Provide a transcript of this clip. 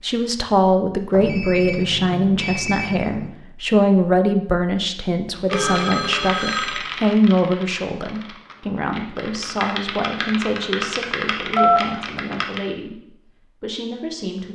She was tall, with a great braid of shining chestnut hair, showing ruddy burnished tints where the sunlight struck it, hanging over her shoulder. Looking round the place, saw his wife, and said she was sickly, but real handsome and like a lady. But she never seemed to